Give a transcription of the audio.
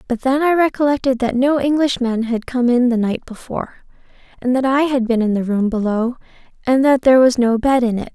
But then I recollected that no Englishmen had come in the night before, and that I had been in the room below, and that there was no bed in it.